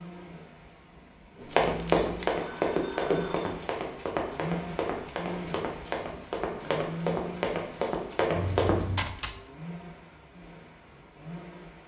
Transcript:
(no speech)